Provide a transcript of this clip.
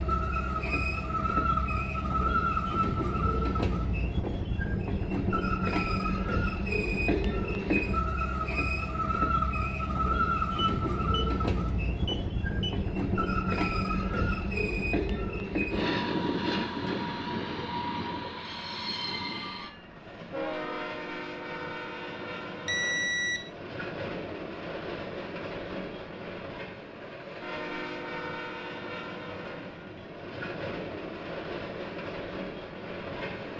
(no speech)